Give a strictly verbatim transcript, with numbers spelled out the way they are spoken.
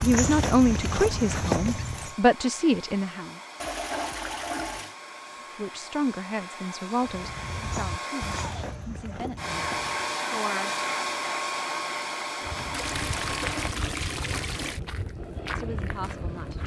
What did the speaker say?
He was not only to quit his home, but to see it in the house, which stronger heads than Sir Walter's found too Missus Bennet, or so it was impossible not to